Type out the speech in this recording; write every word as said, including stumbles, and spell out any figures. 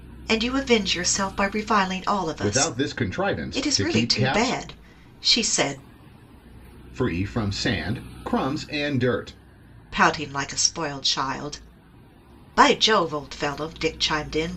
And you avenge yourself by reviling all of us. Without this contrivance, it is really too bad, she said. Free from sand, crumbs, and dirt. Pouting like a spoiled child. By Jove, old fellow, Dick chimed in.